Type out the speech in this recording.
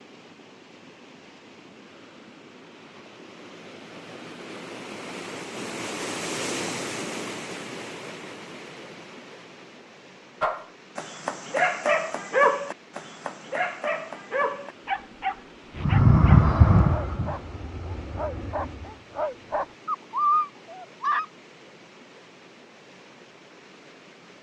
(no speech)